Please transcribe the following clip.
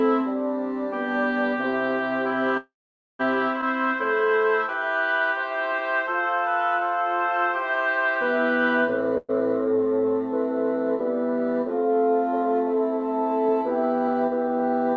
(no speech)